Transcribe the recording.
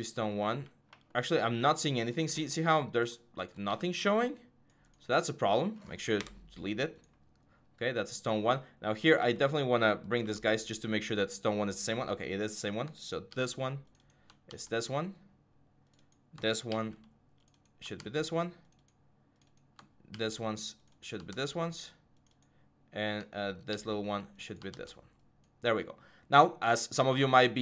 Keystone 1. Actually, I'm not seeing anything. See how there's like nothing showing? So that's a problem. Make sure to delete it. Okay, that's a stone 1. Now here, I definitely want to bring this, guys, just to make sure that stone 1 is the same one. Okay, it is the same one. So this one is this one. This one should be this one. This one's should be this one's. And this little one should be this one. There we go. Now, as some of you might be